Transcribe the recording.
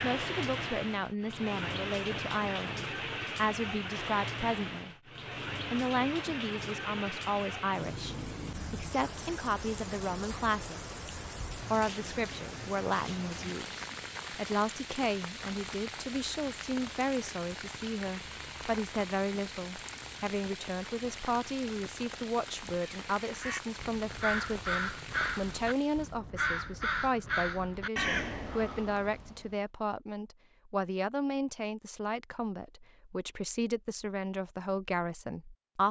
Most of the books written out in this manner related to Ireland, as would be described presently, and the language of these was almost always Irish, except in copies of the Roman classics, or of the Scriptures, where Latin was used. At last he came, and he did, to be sure, seem very sorry to see her, but he said very little. Having returned with his party, he received the watchword and other assistance from their friends within, when Montoni and his officers were surprised by one division, who had been directed to their apartment, while the other maintained the slight combat which preceded the surrender of the whole garrison.